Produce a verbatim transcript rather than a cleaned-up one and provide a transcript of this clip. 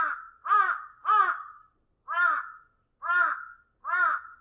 (no speech)